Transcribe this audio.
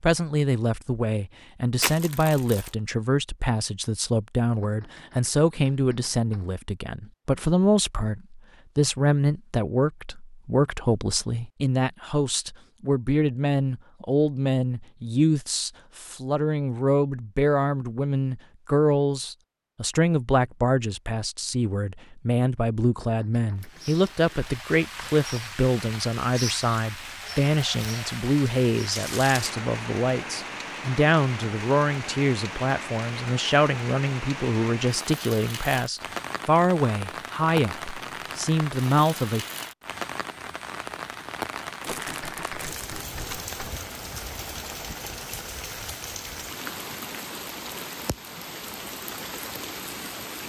Presently they left the way, and descended by a lift and traversed a passage that sloped downward, and so came to a descending lift again. But for the most part, this remnant that worked hopelessly. In that host were bearded men, old men, youths, fluttering robed, bare-armed women, girls. A string of black barges passed seaward, manned by blue-clad men. He looked up at the great cliff of buildings on either side, vanishing into blue haze at last above the lights, and down to the roaring tiers of platforms and the shouting, running people who were gesticulating past. Far away, high up, seemed the mouth of a